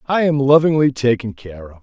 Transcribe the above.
I am lovingly taken care of.